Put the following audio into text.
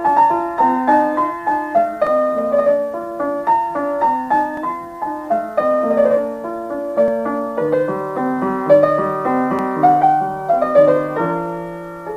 (no speech)